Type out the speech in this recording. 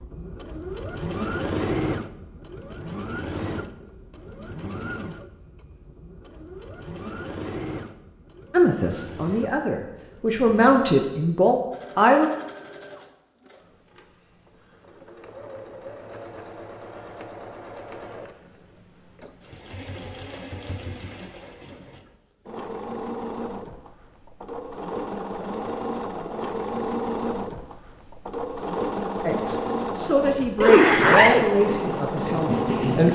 Amethyst on the other, which were mounted in gold. So that he breaks all the lacing of his helmet and